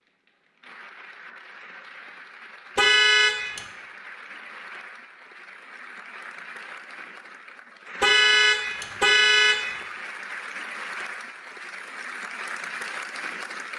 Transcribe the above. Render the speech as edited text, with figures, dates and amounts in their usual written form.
(no speech)